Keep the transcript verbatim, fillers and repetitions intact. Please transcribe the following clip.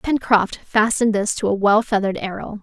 Pencroft fastened this to a well-feathered arrow.